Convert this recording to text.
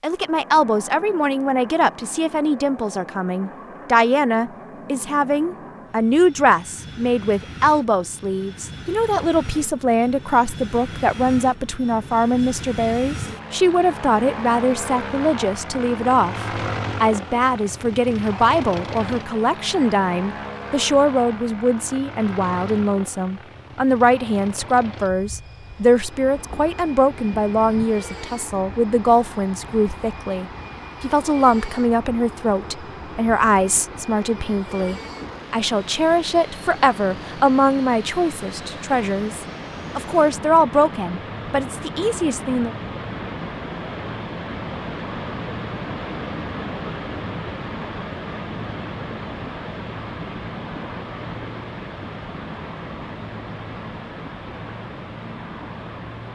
I look at my elbows every morning when I get up to see if any dimples are coming. Diana is having a new dress made with elbow sleeves. You know that little piece of land across the brook that runs up between our farm and Mr. Barry's? She would have thought it rather sacrilegious to leave it off. As bad as forgetting her Bible or her collection dime, the shore road was woodsy and wild and lonesome. On the right hand, scrub firs, their spirits quite unbroken by long years of tussle with the gulf winds, grew thickly. She felt a lump coming up in her throat, and her eyes smarted painfully. I shall cherish it forever among my choicest treasures. Of course, they're all broken, but it's the easiest thing in the